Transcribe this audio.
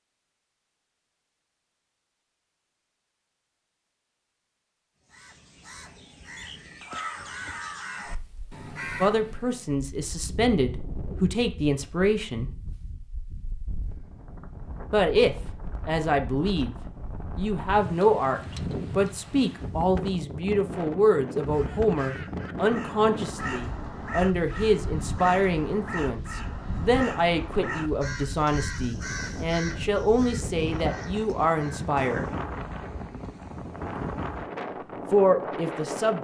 Other persons is suspended who take the inspiration. But if, as I believe, you have no art, but speak all these beautiful words about Homer unconsciously under his inspiring influence, then I acquit you of dishonesty, and shall only say that you are inspired. For if the subject